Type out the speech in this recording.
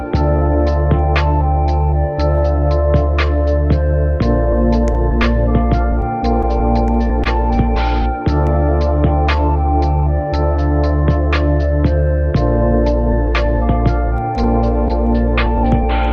(no speech)